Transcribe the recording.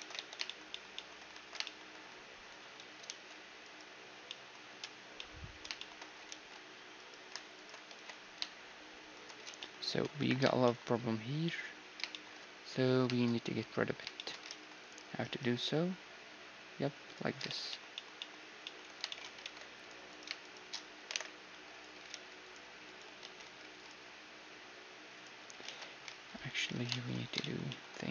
So we got a lot of problem here, so we need to get rid of it. How to do so? Yep, like this. Actually, we need to do things